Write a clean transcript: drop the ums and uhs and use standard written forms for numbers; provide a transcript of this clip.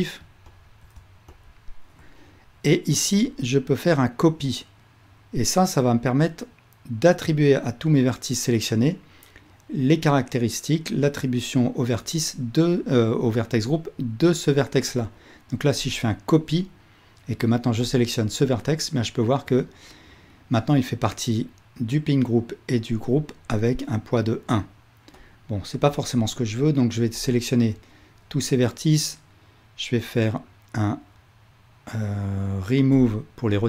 Et ici, je peux faire un copy. Et ça va me permettre d'attribuer à tous mes vertices sélectionnés les caractéristiques, l'attribution au vertex group de ce vertex-là. Donc là, si je fais un copy et que maintenant je sélectionne ce vertex, bien je peux voir que maintenant il fait partie du pin group et du groupe avec un poids de 1. Bon, c'est pas forcément ce que je veux, donc je vais sélectionner tous ces vertices. Je vais faire un remove pour les retirer.